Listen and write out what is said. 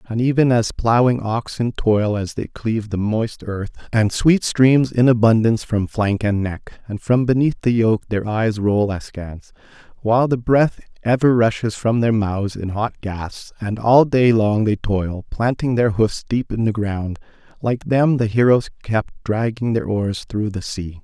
And even as plowing oxen toil as they cleave the moist earth, and sweet streams in abundance from flank and neck, and from beneath the yoke their eyes roll askance, while the breath ever rushes from their mouths in hot gasps, and all day long they toil, planting their hoofs deep in the ground. Like them the heroes kept dragging their oars through the sea.